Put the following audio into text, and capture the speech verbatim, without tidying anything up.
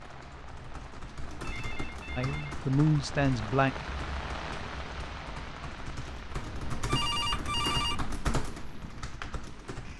The moon stands black.